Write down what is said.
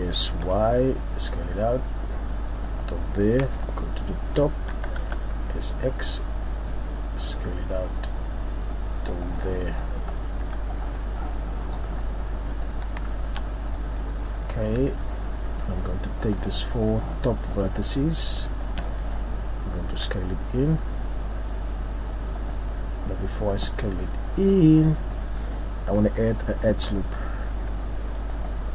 Press Y, scale it out to there, go to the top, press X, scale it out to there. Okay, I'm going to take these 4 top vertices, I'm going to scale it in, but before I scale it in, I want to add an edge loop.